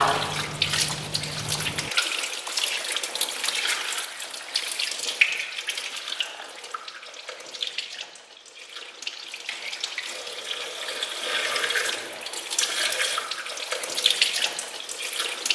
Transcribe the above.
(no speech)